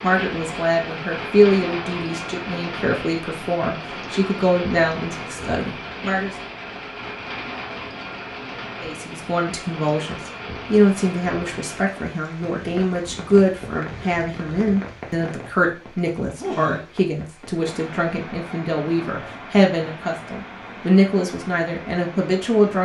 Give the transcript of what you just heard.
Margaret was glad when her filial duties being carefully performed, she could go down into the study. Margaret's face was going into convulsions. You don't seem to have much respect for him, nor gain much good from having him in. Then it occurred Nicholas, or Higgins, to which the drunken infidel Weaver had been accustomed. But Nicholas was neither an habitual drunkard